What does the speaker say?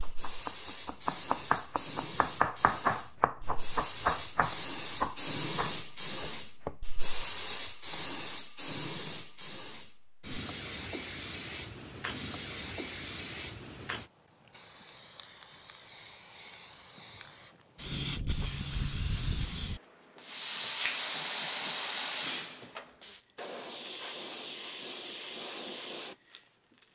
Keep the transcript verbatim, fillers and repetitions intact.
(no speech)